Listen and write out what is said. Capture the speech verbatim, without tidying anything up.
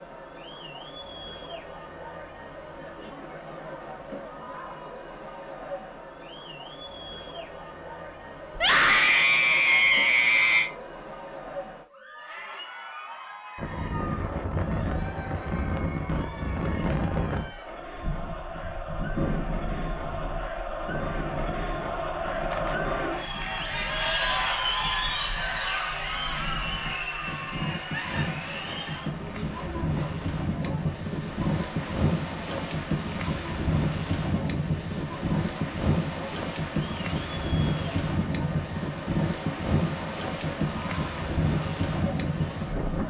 (no speech)